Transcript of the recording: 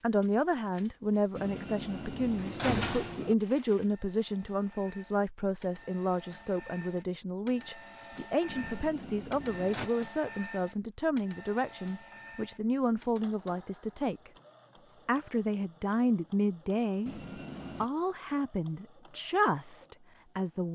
And on the other hand, whenever an accession of pecuniary strength puts the individual in a position to unfold his life process in larger scope and with additional reach, the ancient propensities of the race will assert themselves in determining the direction which the new unfolding of life is to take. After they had dined at midday, all happened just as the